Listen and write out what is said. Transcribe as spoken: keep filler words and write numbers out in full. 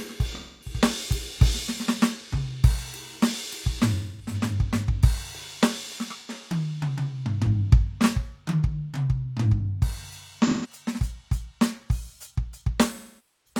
(no speech)